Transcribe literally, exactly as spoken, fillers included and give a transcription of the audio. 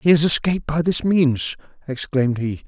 "He has escaped by this means," exclaimed he.